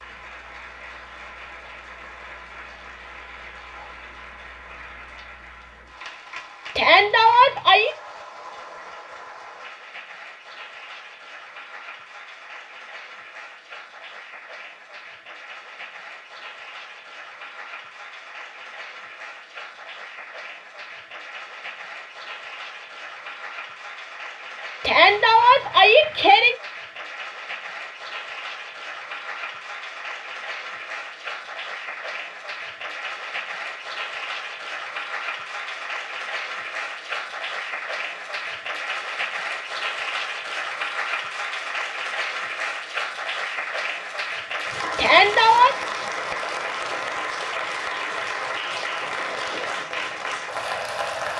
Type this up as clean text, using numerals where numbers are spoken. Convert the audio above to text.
10 down. Are you? $10? Are you kidding? $10?